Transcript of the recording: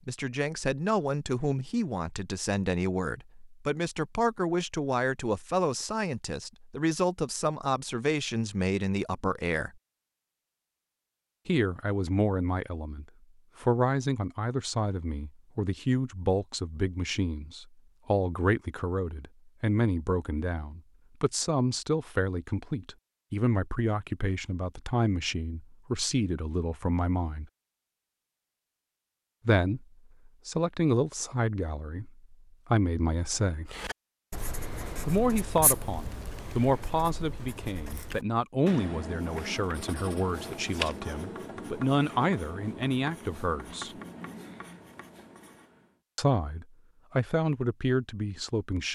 Mr. Jenks had no one to whom he wanted to send any word, but Mr. Parker wished to wire to a fellow scientist the result of some observations made in the upper air. Here I was more in my element, for rising on either side of me were the huge bulks of big machines, all greatly corroded and many broken down, but some still fairly complete. Even my preoccupation about the time machine receded a little from my mind. Then, selecting a little side gallery, I made my essay. The more he thought upon it, the more positive he became that not only was there no assurance in her words that she loved him, but none either in any act of hers. Inside, I found what appeared to be sloping